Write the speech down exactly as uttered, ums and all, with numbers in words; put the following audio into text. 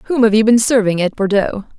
Whom have you been serving at Bordeaux?